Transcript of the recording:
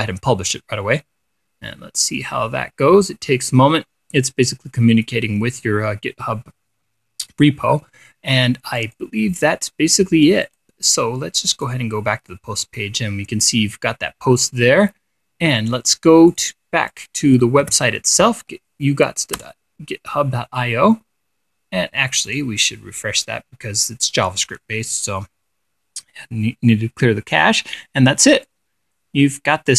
ahead and publish it right away. And let's see how that goes. It takes a moment. It's basically communicating with your GitHub repo. And I believe that's basically it. So let's just go ahead and go back to the post page, and we can see you've got that post there. And let's go back to the website itself, ugots.github.io. And actually, we should refresh that because it's JavaScript based. So you need to clear the cache, and that's it. You've got this